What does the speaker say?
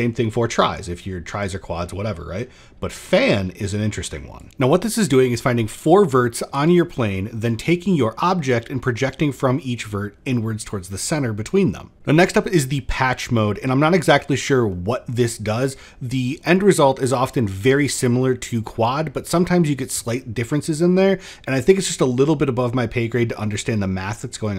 Same thing for tries, if your tries or quads, whatever, right? But fan is an interesting one. Now what this is doing is finding 4 verts on your plane, then taking your object and projecting from each vert inwards towards the center between them. Now next up is the patch mode, and I'm not exactly sure what this does. The end result is often very similar to quad, but sometimes you get slight differences in there, and I think it's just a little bit above my pay grade to understand the math that's going